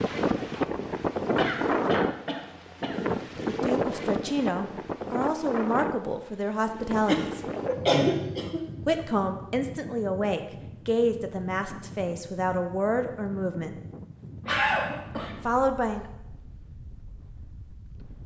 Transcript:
The of Strachino are also remarkable for their hospitalities. Whitcomb, instantly awake, gazed at the masked face without a word or movement, followed by